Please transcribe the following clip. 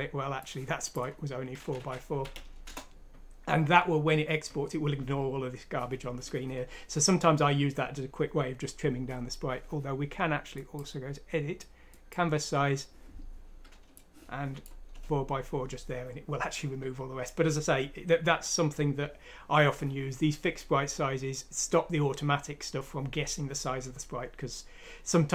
well, actually that spike was only 4x4. And that will, when it exports, it will ignore all of this garbage on the screen here. So sometimes I use that as a quick way of just trimming down the sprite, although we can actually also go to edit, canvas size, and 4x4 just there, and it will actually remove all the rest. But as I say, that's something that I often use. These fixed sprite sizes stop the automatic stuff from guessing the size of the sprite, because sometimes